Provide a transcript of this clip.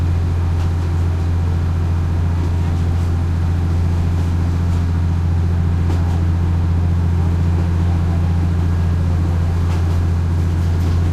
(no speech)